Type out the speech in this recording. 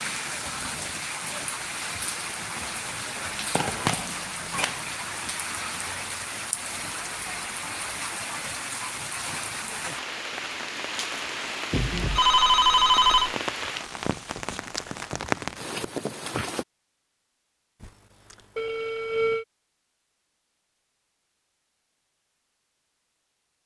(no speech)